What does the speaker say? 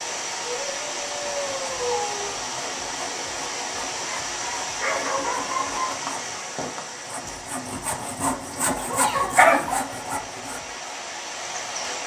(no speech)